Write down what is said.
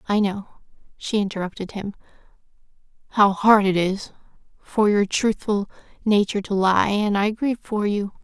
"I know," she interrupted him, "how hard it is for your truthful nature to lie, and I grieve for you.